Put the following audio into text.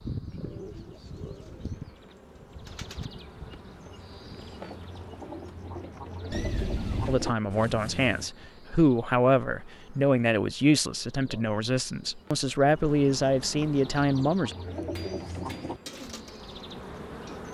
All the time on Mordor's hands, who, however, knowing that it was useless, attempted no resistance, almost as rapidly as I have seen the Italian mummers.